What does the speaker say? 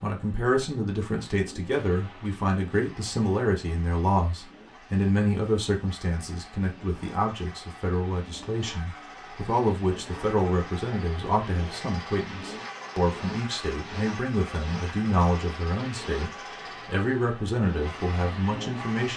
On a comparison of the different states together, we find a great dissimilarity in their laws, and in many other circumstances connected with the objects of federal legislation, with all of which the federal representatives ought to have some acquaintance, for from each state may bring with them a due knowledge of their own state. Every representative will have much information